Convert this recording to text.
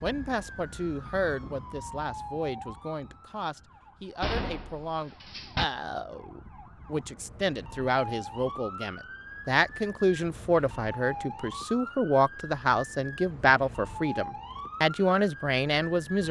When Passepartout heard what this last voyage was going to cost, he uttered a prolonged "ow," which extended throughout his vocal gamut. That conclusion fortified her to pursue her walk to the house and give battle for freedom. Had you on his brain and was miserable.